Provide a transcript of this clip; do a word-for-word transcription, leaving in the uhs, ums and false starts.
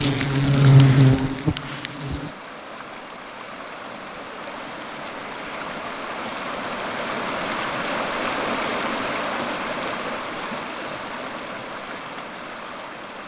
(no speech)